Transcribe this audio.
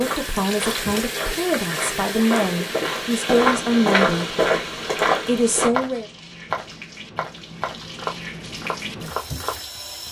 looked upon as a kind of paradise by the men whose days are numbered. It is so rare.